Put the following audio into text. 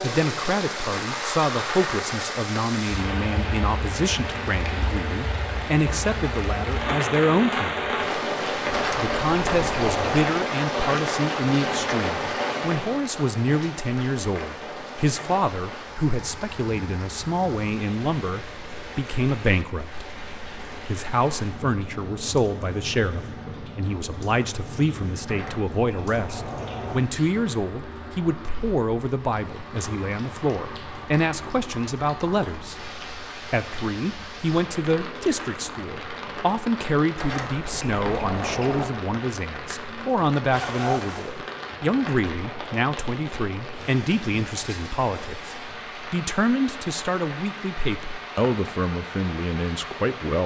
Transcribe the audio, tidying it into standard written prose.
The Democratic Party saw the hopelessness of nominating a man in opposition to Grant and Greeley, and accepted the latter as their own candidate. The contest was bitter and partisan in the extreme. When Horace was nearly 10 years old, his father, who had speculated in a small way in lumber, became a bankrupt. His house and furniture were sold by the sheriff, and he was obliged to flee from the state to avoid arrest. When 2 years old, he would pore over the Bible as he lay on the floor and ask questions about the letters. At 3, he went to the district school, often carried through the deep snow on the shoulders of one of his aunts or on the back of an older boy. Young Greeley, now 23 and deeply interested in politics, determined to start a weekly paper. I know the firm of Findlay and Ince quite well.